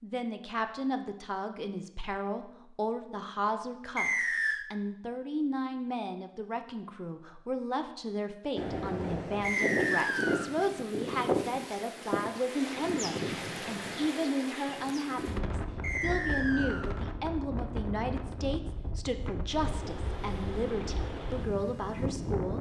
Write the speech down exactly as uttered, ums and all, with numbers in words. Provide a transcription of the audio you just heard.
Then the captain of the tug in his peril ordered the hawser cut, and thirty-nine men of the wrecking crew were left to their fate on the abandoned wreck. Miss Rosalie had said that a flag was an emblem, and even in her unhappiness, Sylvia knew that the emblem of the United States stood for justice and liberty. The girl about her school